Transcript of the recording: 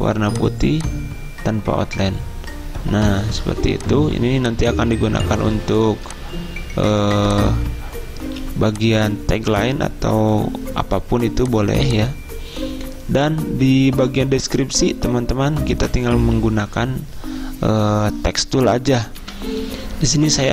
warna putih tanpa outline. Nah seperti itu. Ini nanti akan digunakan untuk bagian tagline atau apapun itu boleh ya. Dan di bagian deskripsi teman-teman kita tinggal menggunakan text tool aja. Di sini saya